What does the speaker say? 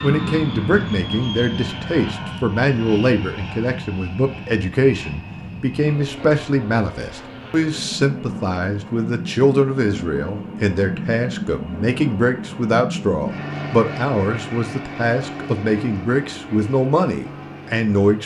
When it came to brickmaking, their distaste for manual labor in connection with book education became especially manifest. We sympathized with the children of Israel in their task of making bricks without straw, but ours was the task of making bricks with no money and no